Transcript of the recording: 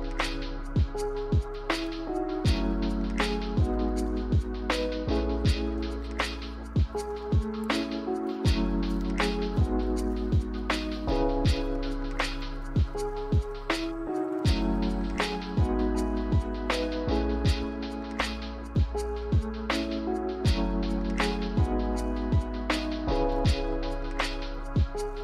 (no speech)